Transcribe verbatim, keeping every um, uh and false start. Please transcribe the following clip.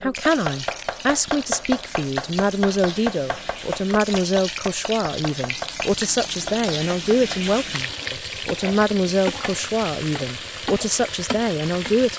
How can I? Ask me to speak for you to Mademoiselle Didot, or to Mademoiselle Cauchois even, or to such as they, and I'll do it and welcome. Or to Mademoiselle Cauchois even, or to such as they, and I'll do it